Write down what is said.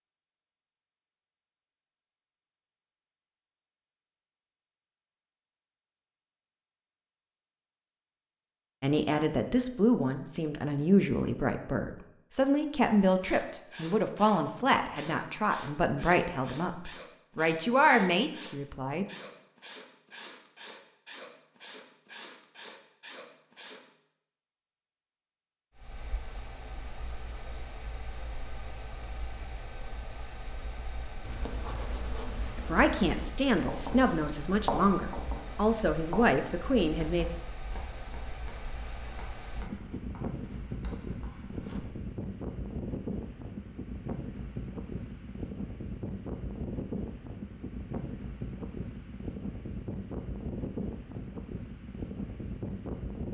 And he added that this blue one seemed an unusually bright bird. Suddenly, Cap'n Bill tripped and would have fallen flat had not Trot and Button Bright held him up. "Right you are, mate," he replied. For I can't stand the snub-noses much longer. Also, his wife, the Queen, had made...